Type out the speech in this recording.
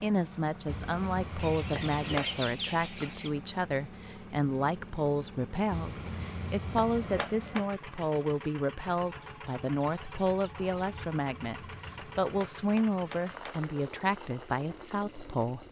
inasmuch as unlike poles of magnets are attracted to each other and like poles repelled, it follows that this north pole will be repelled by the north pole of the electromagnet, but will swing over and be attracted by its south pole.